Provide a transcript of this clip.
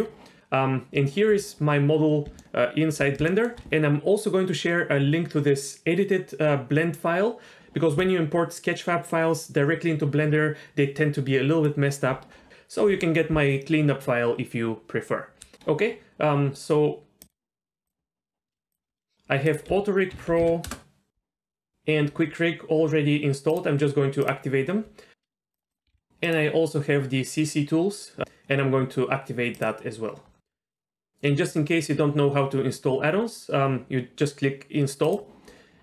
And here is my model inside Blender. And I'm also going to share a link to this edited blend file, because when you import Sketchfab files directly into Blender, they tend to be a little bit messed up. So you can get my cleaned up file if you prefer. Okay, so I have Autorig Pro and Quick Rig already installed. I'm just going to activate them. And I also have the CC tools, and I'm going to activate that as well. And just in case you don't know how to install add-ons, you just click install.